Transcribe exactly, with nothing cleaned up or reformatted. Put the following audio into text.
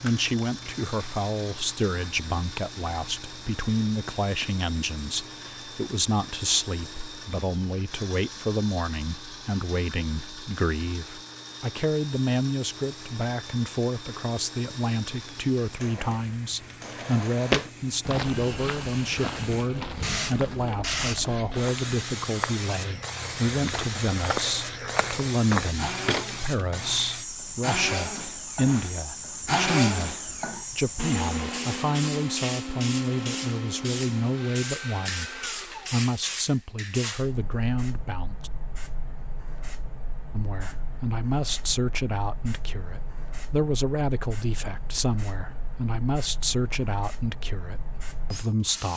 When she went to her foul steerage bunk at last, between the clashing engines, it was not to sleep, but only to wait for the morning, and waiting, grieve. I carried the manuscript back and forth across the Atlantic two or three times, and read it and studied over it on shipboard, and at last I saw where the difficulty lay. We went to Venice, to London, Paris, Russia, India, China, Japan. I finally saw plainly that there was really no way but one. I must simply give her the grand bounce somewhere, and I must search it out and cure it. There was a radical defect somewhere, and I must search it out and cure it. Of them stopped.